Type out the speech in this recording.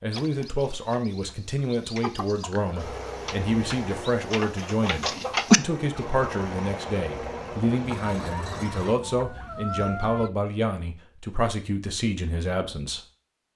as Louis XII's army was continuing its way towards Rome, and he received a fresh order to join it. He took his departure the next day, leaving behind him Vitellozzo and Gianpaolo Baliani to prosecute the siege in his absence.